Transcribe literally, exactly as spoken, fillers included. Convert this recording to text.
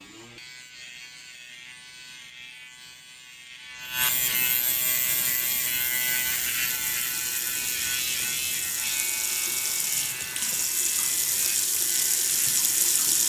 (no speech)